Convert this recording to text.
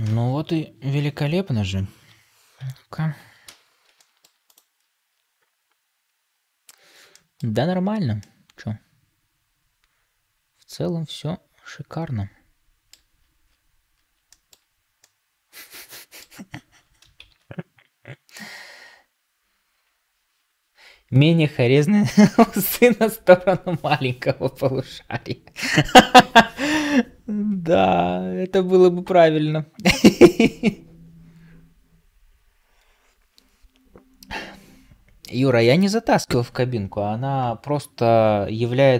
Ну вот и великолепно же. Ну-ка. Да нормально. Чё? В целом все шикарно. Менее хорезные усы на сторону маленького полушария. Да, это было бы правильно. Юра, я не затаскивал в кабинку, она просто является